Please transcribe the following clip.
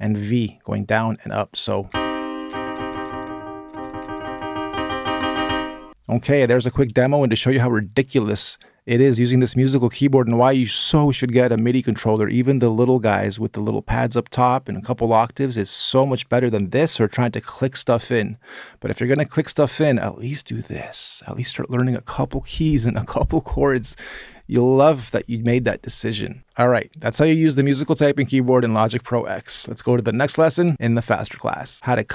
and V going down and up. So, okay, there's a quick demo and to show you how ridiculous it is using this musical keyboard and why you should get a MIDI controller. Even the little guys with the little pads up top and a couple octaves is so much better than this or trying to click stuff in. But if you're going to click stuff in, at least do this. At least start learning a couple keys and a couple chords. You'll love that you made that decision. All right, that's how you use the musical typing keyboard in Logic Pro X. Let's go to the next lesson in the faster class. How to